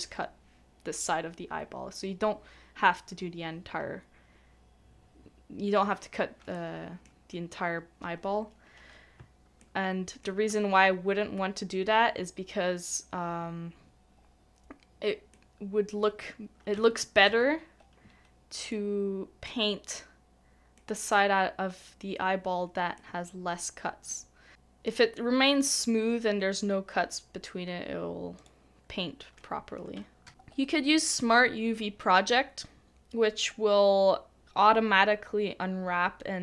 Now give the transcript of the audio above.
cut this side of the eyeball. So you don't have to do the entire, you don't have to cut the entire eyeball. And the reason why I wouldn't want to do that is because it looks better to paint the side out of the eyeball that has less cuts. If it remains smooth and there's no cuts between it, it will paint properly. You could use Smart UV Project, which will automatically unwrap and